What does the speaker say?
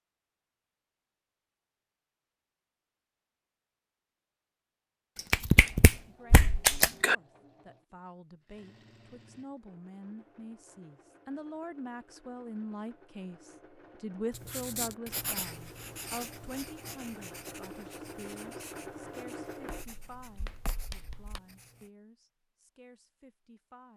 That foul debate twixt noble men may cease, and the Lord Maxwell in like case did with Phil Douglas found, of 20,000 Scottish spears, scarce 55 did fly, spears, scarce 55